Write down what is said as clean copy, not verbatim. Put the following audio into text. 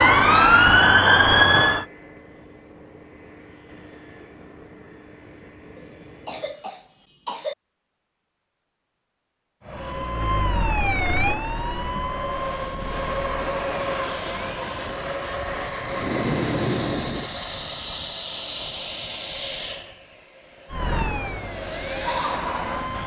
(no speech)